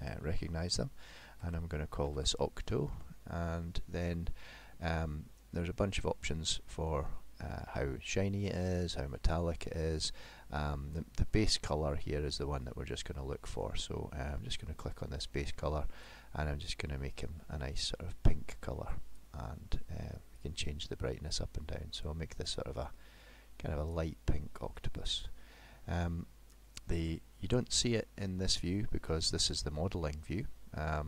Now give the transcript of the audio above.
recognize them, and I'm going to call this Octo, and then there's a bunch of options for how shiny it is, how metallic it is. The base color here is the one that we're just going to look for, so I'm just going to click on this base color, and I'm just going to make him a nice sort of pink color, and we can change the brightness up and down, so I'll make this sort of a kind of a light pink octopus. You don't see it in this view because this is the modeling view,